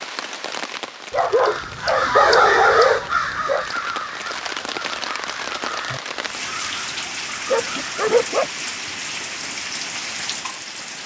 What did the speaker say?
(no speech)